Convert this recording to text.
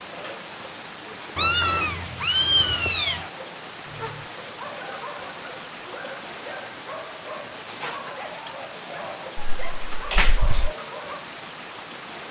(no speech)